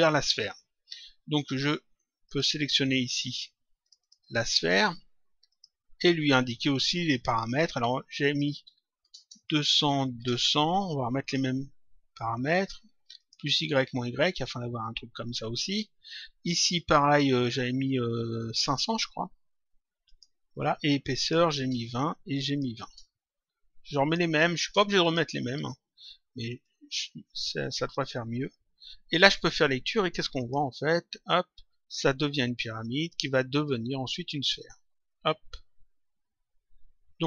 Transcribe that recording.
vers la sphère. Donc je peux sélectionner ici la sphère et lui indiquer aussi les paramètres. Alors j'ai mis 200, 200, on va remettre les mêmes paramètres, plus y moins y, afin d'avoir un truc comme ça aussi. Ici pareil, j'avais mis 500 je crois. Voilà, et épaisseur j'ai mis 20 et j'ai mis 20. Je remets les mêmes, je suis pas obligé de remettre les mêmes, hein, mais ça devrait faire mieux. Et là je peux faire lecture et qu'est-ce qu'on voit en fait? Hop, ça devient une pyramide qui va devenir ensuite une sphère. Hop.